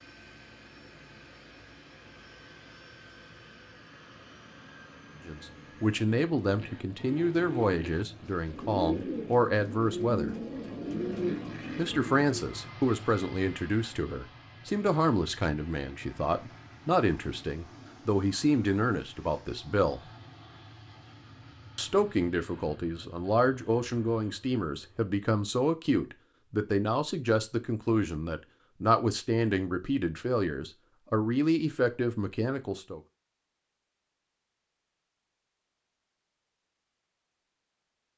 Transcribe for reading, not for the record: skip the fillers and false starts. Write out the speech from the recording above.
which enable them to continue their voyages during calm or adverse weather. Mr. Francis, who was presently introduced to her, seemed a harmless kind of man, she thought, not interesting, though he seemed in earnest about this bill. Stoking difficulties on large ocean-going steamers have become so acute that they now suggest the conclusion that, notwithstanding repeated failures, a really effective mechanical stoker